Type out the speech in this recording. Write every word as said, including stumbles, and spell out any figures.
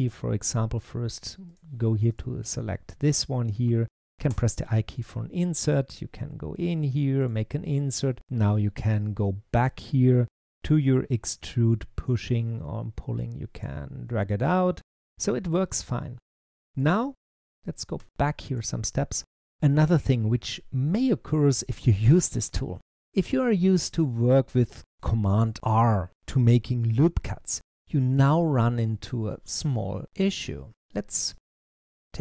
For example, first go here to select this one here. You can press the I key for an insert. You can go in here, make an insert. Now you can go back here to your extrude, pushing or pulling. You can drag it out. So it works fine. Now let's go back here some steps. Another thing which may occur if you use this tool. If you are used to work with Command R to making loop cuts, you now run into a small issue. Let's take